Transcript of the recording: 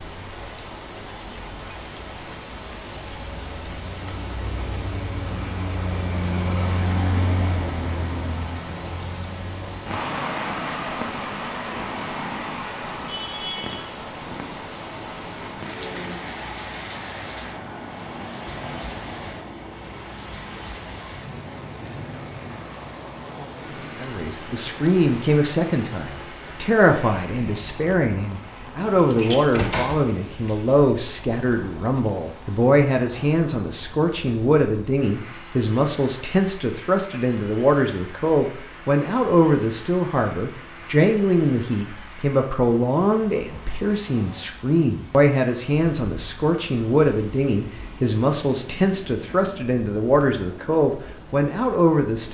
The scream came a second time, terrified and despairing, and out over the water following it came a low, scattered rumble. The boy had his hands on the scorching wood of the dinghy, his muscles tensed to thrust it into the waters of the cove, when out over the still harbor, jangling in the heat, came a prolonged and piercing scream. The boy had his hands on the scorching wood of the dinghy, his muscles tensed to thrust it into the waters of the cove, when out over the